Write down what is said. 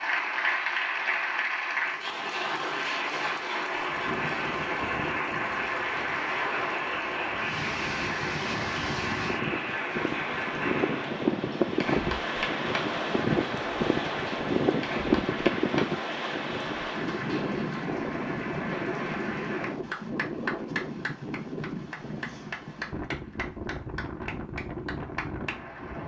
(no speech)